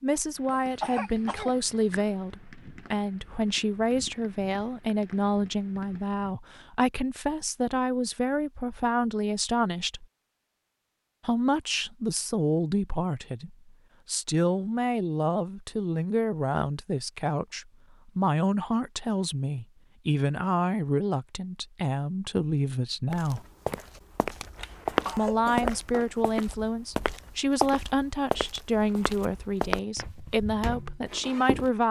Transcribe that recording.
Mrs. Wyatt had been closely veiled, and when she raised her veil in acknowledging my bow, I confess that I was very profoundly astonished. How much the soul departed still may love to linger round this couch, my own heart tells me, even I reluctant am to leave it now. Malign spiritual influence, she was left untouched during 2 or 3 days, in the hope that she might revive